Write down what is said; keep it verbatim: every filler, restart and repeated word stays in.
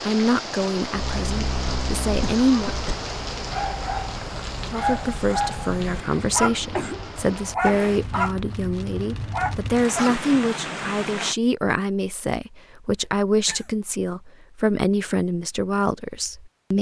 I'm not going at present to say any more. Crawford prefers deferring our conversation, said this very odd young lady, but there is nothing which either she or I may say, which I wish to conceal from any friend of Mister Wilder's.